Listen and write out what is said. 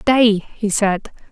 "Stay," he said.